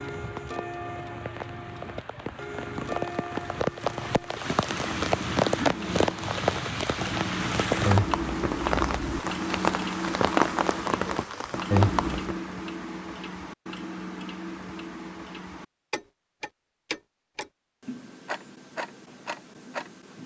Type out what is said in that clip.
(no speech)